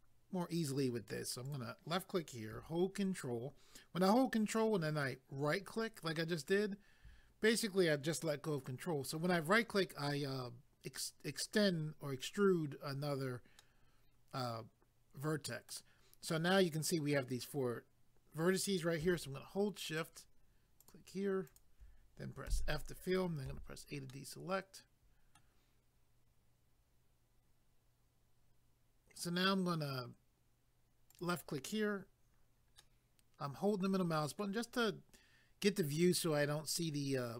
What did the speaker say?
more easily with this. So I'm going to left click here, hold control. When I hold control and then I right click like I just did, basically I just let go of control. So when I right click, I extend or extrude another vertex. So now you can see we have these 4 vertices right here. So I'm going to hold shift, click here, then press F to fill, and then I'm going to press A to deselect. So now I'm going to left click here. I'm holding the middle mouse button just to get the view so I don't see the